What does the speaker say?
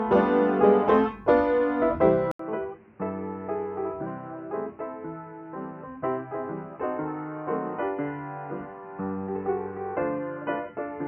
(no speech)